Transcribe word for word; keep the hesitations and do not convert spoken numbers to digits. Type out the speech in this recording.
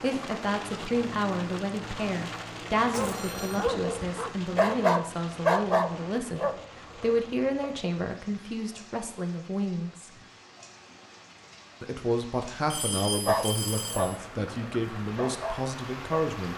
If at that supreme hour the wedded pair, dazzled with voluptuousness and believing themselves alone to listen, they would hear in their chamber a confused rustling of wings. It was but half an hour before he left Bath that you gave him the most positive encouragement.